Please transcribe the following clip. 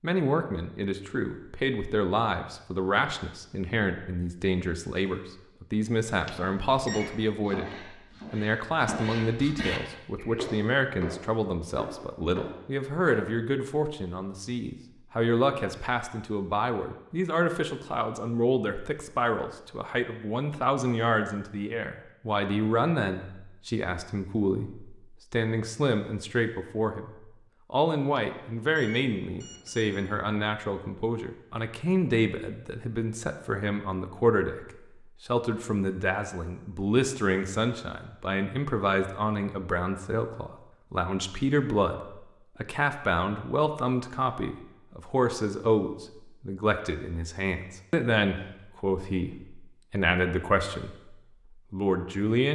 Many workmen, it is true, paid with their lives for the rashness inherent in these dangerous labors, but these mishaps are impossible to be avoided, and they are classed among the details with which the Americans trouble themselves but little. We have heard of your good fortune on the seas, how your luck has passed into a byword. These artificial clouds unrolled their thick spirals to a height of 1,000 yards into the air. "Why do you run, then?" she asked him coolly, standing slim and straight before him, all in white and very maidenly, save in her unnatural composure, on a cane daybed that had been set for him on the quarterdeck, sheltered from the dazzling, blistering sunshine by an improvised awning of brown sailcloth, lounged Peter Blood, a calf-bound, well-thumbed copy of Horace's Odes, neglected in his hands. "Then," quoth he, and added the question, "Lord Julian?"